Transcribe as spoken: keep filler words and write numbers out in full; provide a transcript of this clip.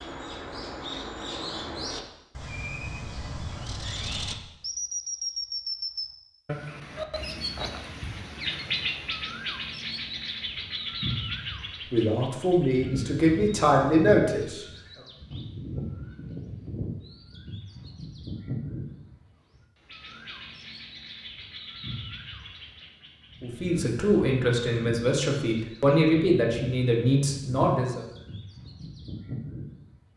With artful means to give me timely notice. Who feels a true interest in Miss Westerfield, only repeat that she neither needs nor deserves.